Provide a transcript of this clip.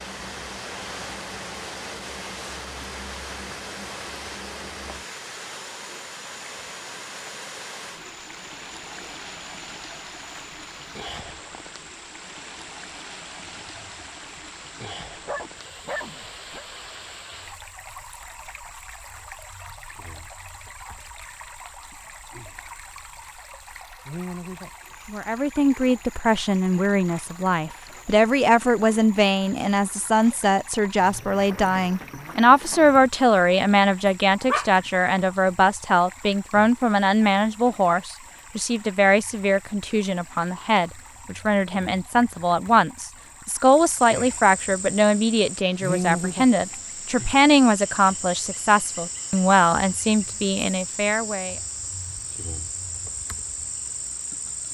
Where everything breathed depression and weariness of life. But every effort was in vain, and as the sun set, Sir Jasper lay dying. An officer of artillery, a man of gigantic stature and of robust health, being thrown from an unmanageable horse, received a very severe contusion upon the head, which rendered him insensible at once. The skull was slightly fractured, but no immediate danger was apprehended. Trepanning was accomplished successfully well, and seemed to be in a fair way.